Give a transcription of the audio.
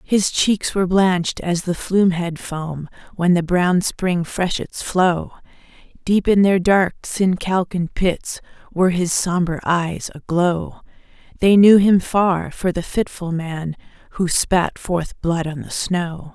His cheeks were blanched as the flume-head foam when the brown spring freshets flow. Deep in their dark, sincalcant pits were his sombre eyes aglow. They knew him far for the fitful man who spat forth blood on the snow.